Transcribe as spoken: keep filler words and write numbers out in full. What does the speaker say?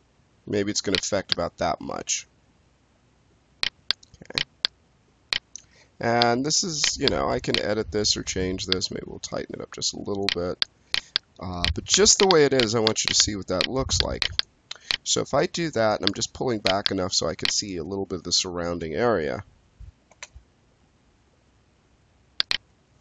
Maybe it's going to affect about that much. Okay. And this is, you know, I can edit this or change this. Maybe we'll tighten it up just a little bit. Uh, but just the way it is, I want you to see what that looks like. So if I do that, and I'm just pulling back enough so I can see a little bit of the surrounding area.